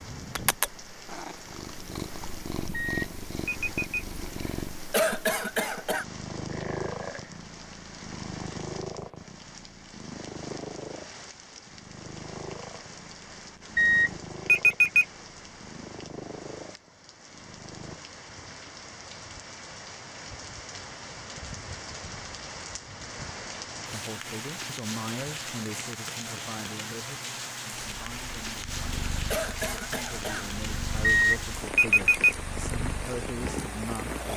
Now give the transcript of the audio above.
whole figure, so Myers, when they say to simplify the lyrics, a hieroglyphical figure, some characteristic mark